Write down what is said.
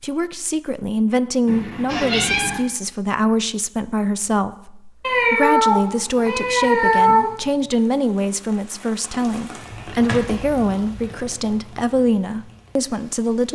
She worked secretly, inventing numberless excuses for the hours she spent by herself. Gradually, the story took shape again, changed in many ways from its first telling, and with the heroine rechristened Evelina, went to the little